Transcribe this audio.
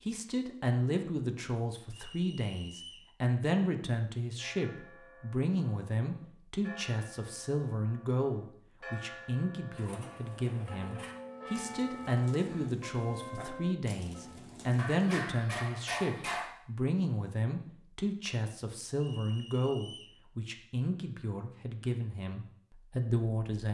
He stood and lived with the Trolls for 3 days and then returned to his ship, bringing with him 2 chests of silver and gold, which Ingiborg had given him. He stood and lived with the Trolls for 3 days and then returned to his ship, bringing with him 2 chests of silver and gold, which Ingiborg had given him. At the water's